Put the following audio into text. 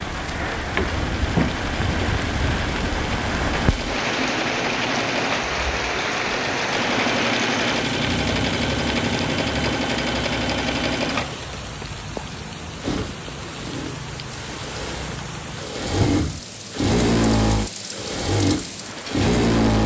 (no speech)